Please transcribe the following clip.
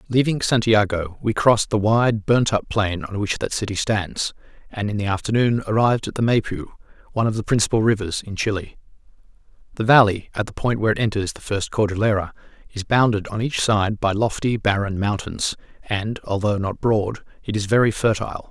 Leaving Santiago, we crossed the wide, burnt-up plain on which that city stands, and in the afternoon arrived at the Maipú, one of the principal rivers in Chile. The valley, at the point where it enters the first Cordillera, is bounded on each side by lofty, barren mountains, and, although not broad, it is very fertile.